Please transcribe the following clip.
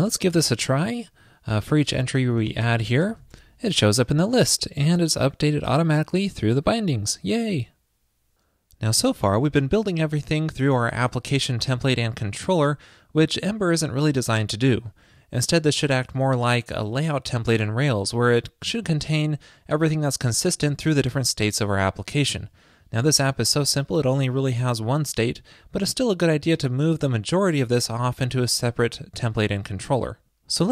Let's give this a try. For each entry we add here, it shows up in the list and is updated automatically through the bindings. Yay! Now so far we've been building everything through our application template and controller, which Ember isn't really designed to do. Instead, this should act more like a layout template in Rails, where it should contain everything that's consistent through the different states of our application. Now this app is so simple it only really has one state, but it's still a good idea to move the majority of this off into a separate template and controller.